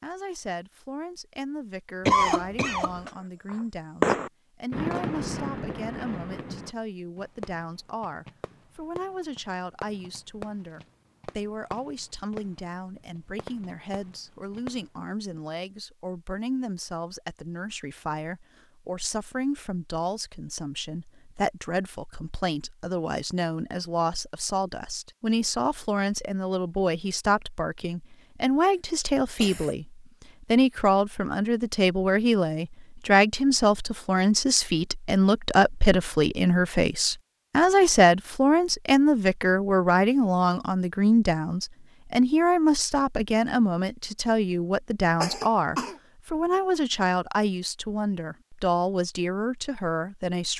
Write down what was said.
As I said, Florence and the vicar were riding along on the green downs, and here I must stop again a moment to tell you what the downs are, for when I was a child I used to wonder. They were always tumbling down and breaking their heads, or losing arms and legs, or burning themselves at the nursery fire, or suffering from doll's consumption, that dreadful complaint otherwise known as loss of sawdust. When he saw Florence and the little boy, he stopped barking and wagged his tail feebly. Then he crawled from under the table where he lay, dragged himself to Florence's feet, and looked up pitifully in her face. As I said, Florence and the vicar were riding along on the green downs, and here I must stop again a moment to tell you what the downs are, for when I was a child I used to wonder. Doll was dearer to her than a